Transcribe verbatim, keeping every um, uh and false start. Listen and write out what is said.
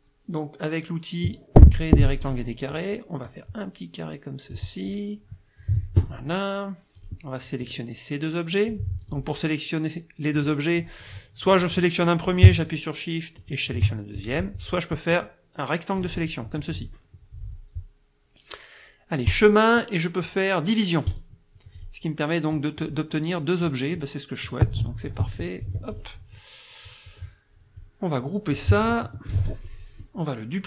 Donc avec l'outil créer des rectangles et des carrés, on va faire un petit carré comme ceci. Voilà. On va sélectionner ces deux objets. Donc pour sélectionner les deux objets, soit je sélectionne un premier, j'appuie sur Shift et je sélectionne le deuxième, soit je peux faire un rectangle de sélection, comme ceci. Allez, chemin, et je peux faire division. Ce qui me permet donc d'obtenir deux objets, ben c'est ce que je souhaite, donc c'est parfait. Hop. On va grouper ça, on va le dupliquer.